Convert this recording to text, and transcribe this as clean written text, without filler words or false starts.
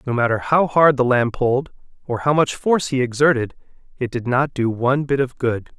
No matter how hard the lamb pulled, or how much force he exerted, it did not do one bit of good.